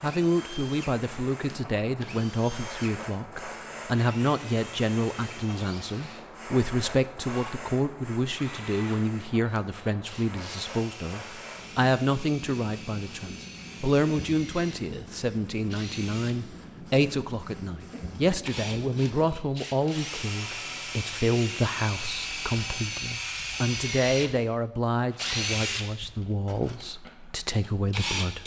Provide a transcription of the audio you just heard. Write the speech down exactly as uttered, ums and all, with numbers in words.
Having walked fully by the felucca today that went off at three o'clock, and have not yet General Acton's answer, with respect to what the court would wish you to do when you hear how the French fleet is disposed of, I have nothing to write by the transit. Palermo, June twentieth, seventeen ninety-nine, eight o'clock at night. Yesterday, when we brought home all we could, it filled the house completely. And today they are obliged to whitewash the walls to take away the blood.